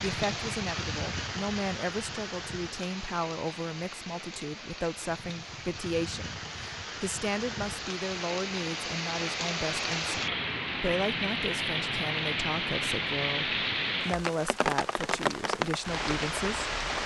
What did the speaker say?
The effect was inevitable. No man ever struggled to retain power over a mixed multitude without suffering vitiation. His standard must be their lower needs and not his own best instinct. They like not those French cannon they talk of, said Goro, nonetheless bad for 2 years. Additional grievances?